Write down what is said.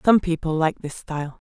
Some people like this style.